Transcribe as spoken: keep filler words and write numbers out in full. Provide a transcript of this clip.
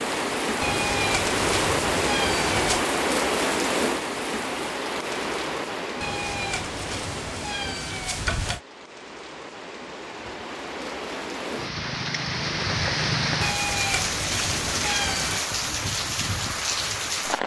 (no speech)